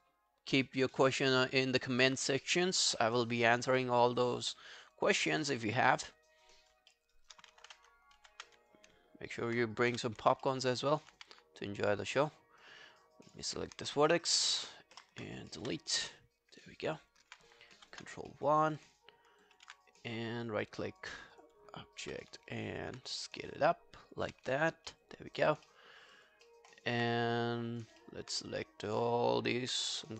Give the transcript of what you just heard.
keep your question in the comment sections. I will be answering all those questions if you have. Make sure you bring some popcorns as well to enjoy the show. Let me select this vertex and delete. There we go. Control 1 and right click object and scale it up like that. There we go. And let's select all these. I'm